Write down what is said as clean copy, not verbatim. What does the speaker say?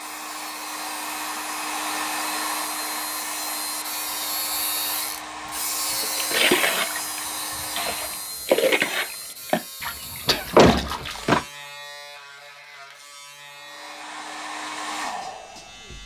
(no speech)